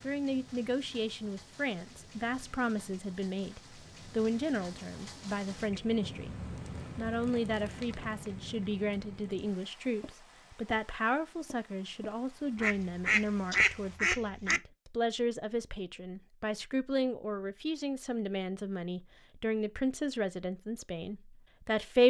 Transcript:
During the negotiation with France, vast promises had been made, though in general terms, by the French ministry. Not only that a free passage should be granted to the English troops, but that powerful succors should also join them in their march towards the Palatinate. Pleasures of his patron, by scrupling or refusing some demands of money during the prince's residence in Spain, that